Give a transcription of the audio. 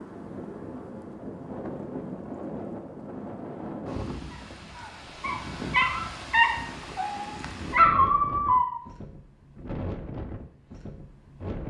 (no speech)